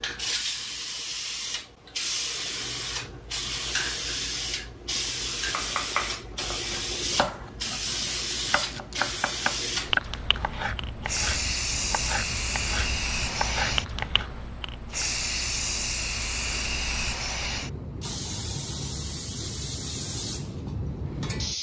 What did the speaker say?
(no speech)